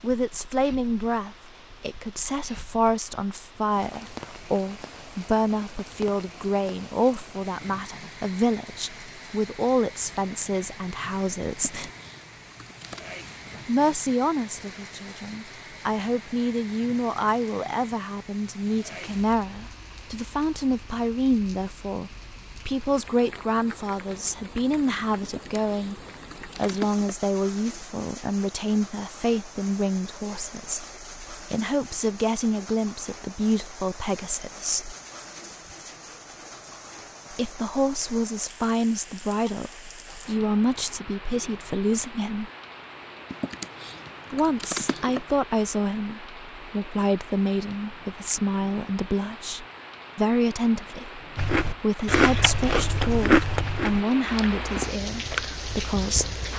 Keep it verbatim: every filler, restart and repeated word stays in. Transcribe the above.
With its flaming breath it could set a forest on fire, or burn up a field of grain, or, for that matter, a village, with all its fences and houses. Mercy on us, little children, I hope neither you nor I will ever happen to meet a Chimæra. To the Fountain of Pirene, therefore, people's great-grandfathers had been in the habit of going, as long as they were youthful and retained their faith in winged horses, in hopes of getting a glimpse at the beautiful Pegasus. If the horse was as fine as the bridle, you are much to be pitied for losing him. Once I thought I saw him, replied the maiden with a smile and a blush, very attentively, with his head stretched forward and one hand at his ear, because,